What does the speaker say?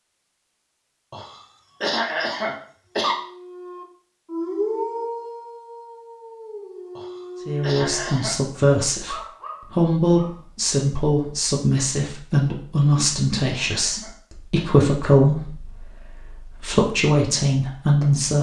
Serious and subversive, humble, simple, submissive and unostentatious, equivocal, fluctuating and uncertain.